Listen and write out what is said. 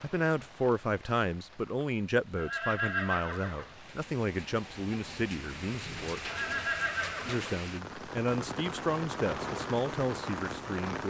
I've been out 4 or 5 times, but only in jet boats 500 miles out. Nothing like a jump to Luna City or Venussport. Sounded, and on Steve Strong's desk, a small teleceiver screen